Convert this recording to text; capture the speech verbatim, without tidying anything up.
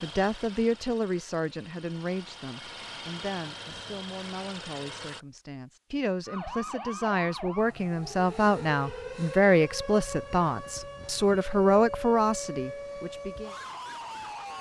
The death of the artillery sergeant had enraged them, and then a still more melancholy circumstance. Tito's implicit desires were working themselves out now in very explicit thoughts, a sort of heroic ferocity which began...